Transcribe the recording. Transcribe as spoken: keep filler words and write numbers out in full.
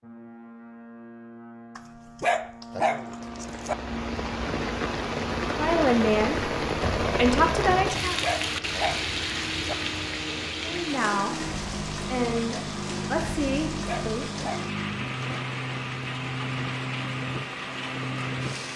Island man, and talk to that cat. Now, and let's see.